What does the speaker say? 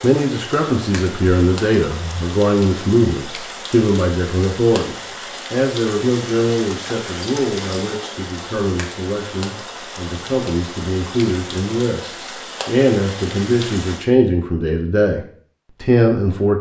Many discrepancies appear in the data regarding this movement given by different authorities, as there is no generally accepted rule by which to determine the selection of the companies to be included in the list, and as the conditions are changing from day to day. 10 and 14.